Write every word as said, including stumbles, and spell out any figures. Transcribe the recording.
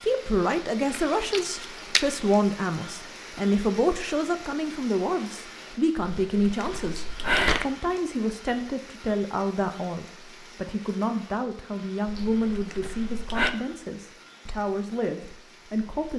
Keep right against the Russians, Chris warned Amos. And if a boat shows up coming from the woods, we can't take any chances. Sometimes he was tempted to tell Alda all, but he could not doubt how the young woman would receive his confidences. Towers lived and cultivated